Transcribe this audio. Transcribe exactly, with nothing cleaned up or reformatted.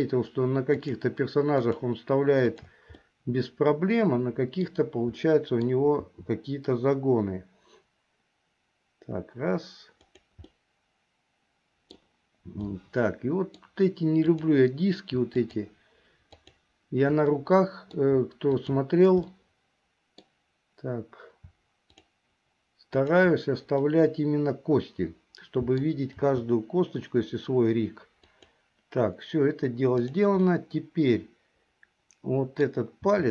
что на каких-то персонажах он вставляет без проблем, а на каких-то получается у него какие-то загоны. Так, раз. Так, и вот эти не люблю я диски, вот эти. Я на руках, э, кто смотрел, так, стараюсь оставлять именно кости, чтобы видеть каждую косточку, если свой риг. Так, все, это дело сделано. Теперь вот этот палец.